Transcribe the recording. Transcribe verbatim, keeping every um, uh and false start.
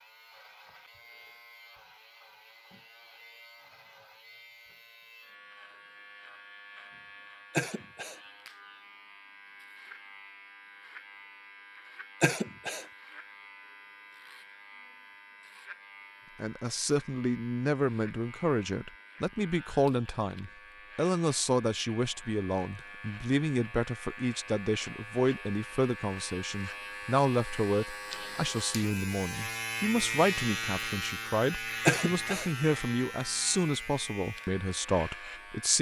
And I certainly never meant to encourage it. Let me be cold in time. Eleanor saw that she wished to be alone, and believing it better for each that they should avoid any further conversation, now left her with, "I shall see you in the morning." "You must write to me, Catherine," she cried. "You must let me hear from you as soon as possible." Made her start. It seemed